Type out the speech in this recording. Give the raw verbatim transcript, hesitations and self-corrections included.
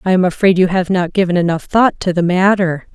I am afraid you have not given enough thought to the matter.